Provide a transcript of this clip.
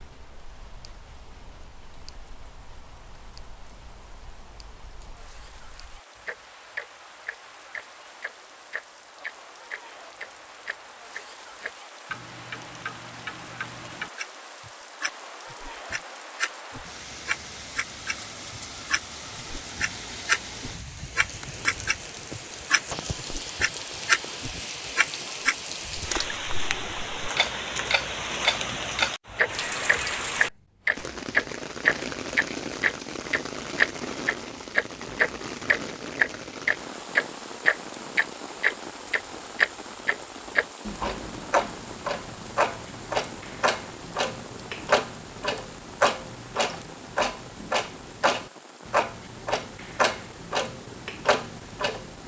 (no speech)